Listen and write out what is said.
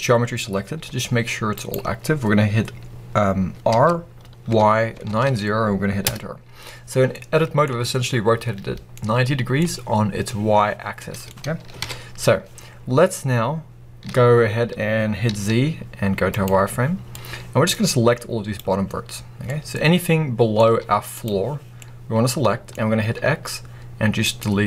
geometry selected. Just make sure it's all active. We're going to hit R, Y, 90, and we're going to hit enter. So in edit mode, we've essentially rotated it 90 degrees on its Y axis. Okay. So let's now go ahead and hit Z and go to our wireframe. And we're just going to select all of these bottom birds. Okay. So anything below our floor, we want to select, and we're going to hit X and just delete